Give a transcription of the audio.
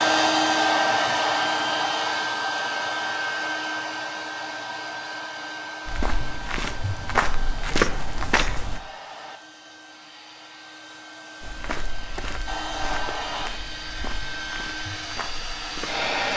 (no speech)